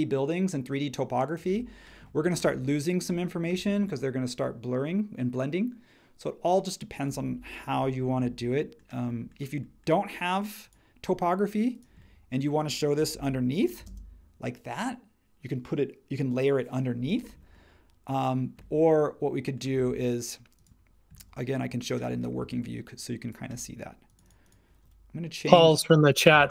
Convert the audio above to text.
buildings and 3D topography, we're going to start losing some information because they're going to start blurring and blending. So it all just depends on how you want to do it. If you don't have topography and you want to show this underneath like that, you can layer it underneath. Or what we could do is, again, I can show that in the working view so you can kind of see that. I'm going to change. Paul's from the chat